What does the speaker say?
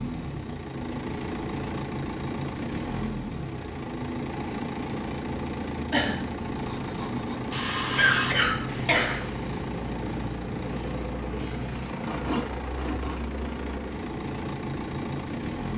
(no speech)